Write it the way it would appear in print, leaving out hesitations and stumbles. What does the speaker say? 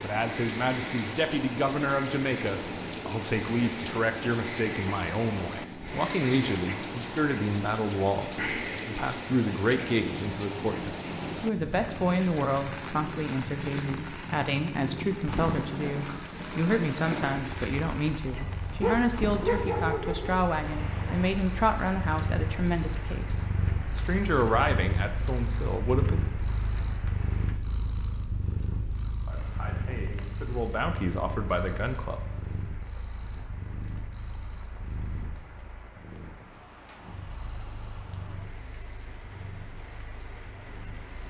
But as His Majesty's Deputy Governor of Jamaica, I'll take leave to correct your mistake in my own way. Walking leisurely, he skirted the embattled wall and passed through the great gates into the courtyard. "You are the best boy in the world," promptly answered Daisy, adding, as truth compelled her to do, "You hurt me sometimes, but you don't mean to." She harnessed the old turkey cock to a straw wagon and made him trot round the house at a tremendous pace. A stranger arriving at Stones Hill would have been by the high pay and considerable bounties offered by the gun club.